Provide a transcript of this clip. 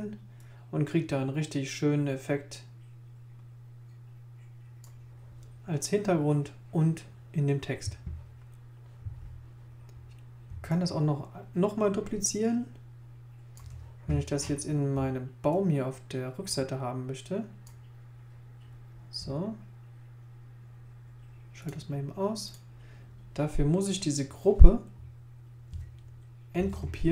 und kriegt da einen richtig schönen Effekt als Hintergrund und in dem Text. Ich kann das auch noch mal duplizieren, wenn ich das jetzt in meinem Baum hier auf der Rückseite haben möchte. So. Schalte das mal eben aus. Dafür muss ich diese Gruppe entgruppieren.